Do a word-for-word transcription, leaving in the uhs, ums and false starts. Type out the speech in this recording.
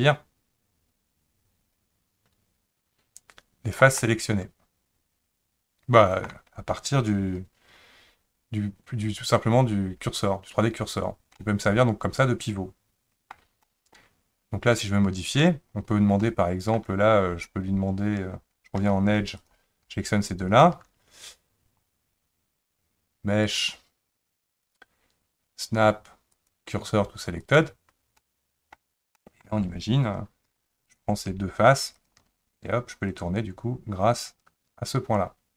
Bien. Les faces sélectionnées. Bah, à partir du, du, du tout simplement du curseur, du trois D curseur. Il peut me servir donc comme ça de pivot. Donc là, si je veux modifier, on peut demander par exemple, là, je peux lui demander, je reviens en Edge, je sélectionne ces deux-là. Mesh, Snap, Cursor to Selected. Et là, on imagine, je prends ces deux faces, et hop, je peux les tourner du coup grâce à ce point-là.